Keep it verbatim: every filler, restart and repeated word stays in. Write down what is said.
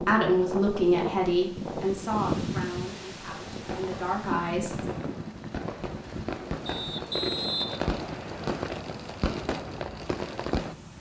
Adam was looking at Hetty and saw the frown and the dark eyes.